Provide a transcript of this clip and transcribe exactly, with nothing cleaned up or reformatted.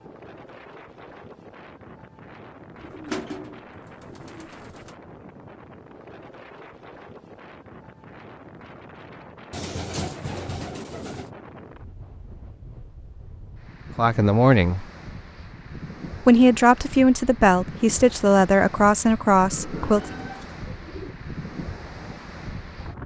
O'clock in the morning. When he had dropped a few into the belt, he stitched the leather across and across, quilted.